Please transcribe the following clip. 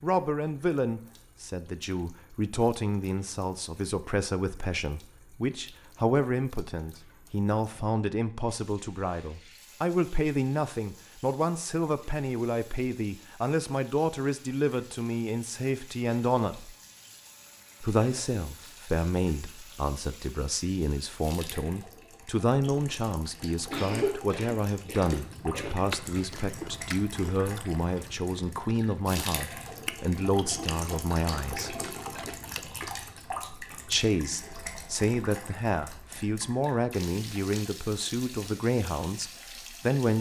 "Robber and villain," said the Jew, retorting the insults of his oppressor with passion, which, however impotent, he now found it impossible to bridle. "I will pay thee nothing, not 1 silver penny will I pay thee, unless my daughter is delivered to me in safety and honor." "To thyself, fair maid," answered de Bracy in his former tone, "to thine own charms be ascribed whate'er I have done, which passed the respect due to her whom I have chosen queen of my heart and lodestar of my eyes. Chase, say that the hare feels more agony during the pursuit of the greyhounds than when